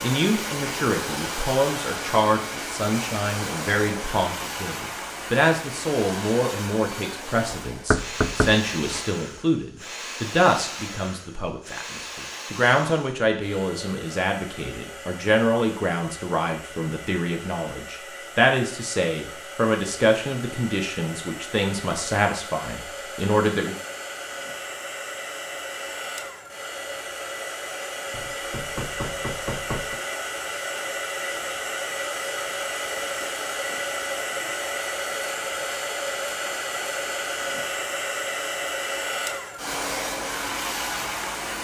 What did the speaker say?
In youth and maturity, poems are charged with sunshine and varied pomp of glory. But as the soul more and more takes precedence, sensuous still included, the dusk becomes the poet's atmosphere. The grounds on which idealism is advocated are generally grounds derived from the theory of knowledge. That is to say, from a discussion of the conditions which things must satisfy in order that